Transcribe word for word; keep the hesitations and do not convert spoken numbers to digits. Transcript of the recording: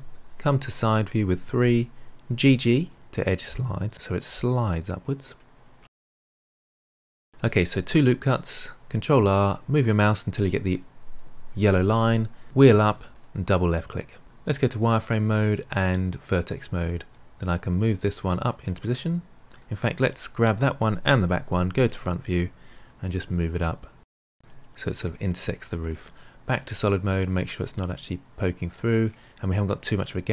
come to side view with three, G G to edge slide, so it slides upwards. Okay, so two loop cuts, Control R, move your mouse until you get the yellow line, wheel up and double left click. Let's go to wireframe mode and vertex mode. Then I can move this one up into position. In fact, let's grab that one and the back one, go to front view and just move it up so it sort of intersects the roof. Back to solid mode, make sure it's not actually poking through and we haven't got too much of a gap.